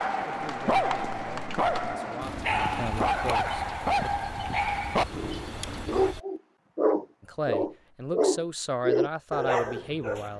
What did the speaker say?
Clay, and looked so sorry that I thought I would behave a while